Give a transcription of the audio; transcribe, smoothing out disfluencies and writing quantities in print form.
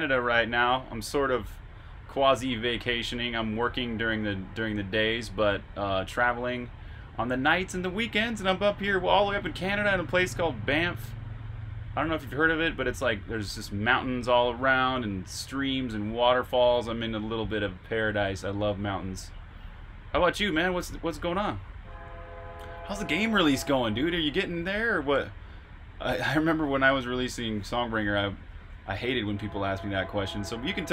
Right now I'm sort of quasi vacationing. I'm working during the days, but traveling on the nights and the weekends, and I'm up here all the way up in Canada in a place called Banff. I don't know if you've heard of it, but it's like there's just mountains all around and streams and waterfalls. I'm in a little bit of paradise. I love mountains. How about you, man? What's going on? How's the game release going, dude? Are you getting there or what? I remember when I was releasing Songbringer, I hated when people asked me that question, so you can tell